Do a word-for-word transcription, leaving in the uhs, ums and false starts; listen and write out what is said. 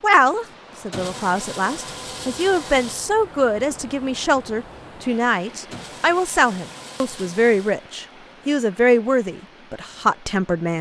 Well, said Little Claus at last, as you have been so good as to give me shelter tonight, I will sell him. Klaus was very rich. He was a very worthy but hot-tempered man.